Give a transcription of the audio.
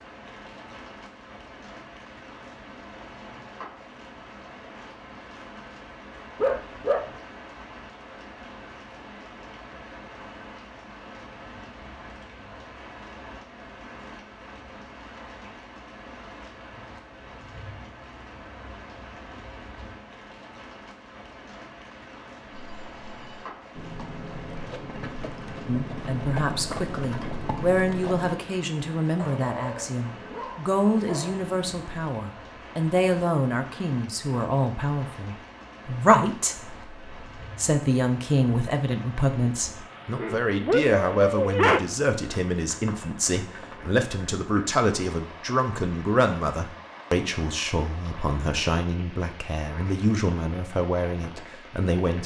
And perhaps quickly, wherein you will have occasion to remember that axiom. Gold is universal power, and they alone are kings who are all-powerful. Right, said the young king with evident repugnance. Not very dear, however, when you deserted him in his infancy, and left him to the brutality of a drunken grandmother. Rachel shone upon her shining black hair in the usual manner of her wearing it, and they went